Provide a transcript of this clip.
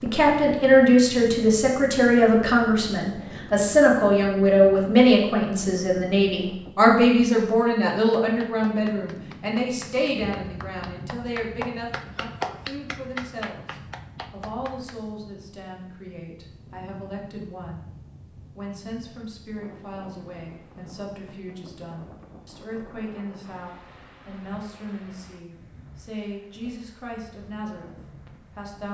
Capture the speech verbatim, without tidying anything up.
The captain introduced her to the secretary of a congressman, a cynical young widow with many acquaintances in the Navy. Our babies are born in that little underground bedroom, and they stay down in the ground until they are big enough to hunt for food for themselves. Of all the souls that stand create, I have elected one. When sense from spirit files away and subterfuge is done, earthquake in the south and maelstrom in the sea, say, Jesus Christ of Nazareth, hast thou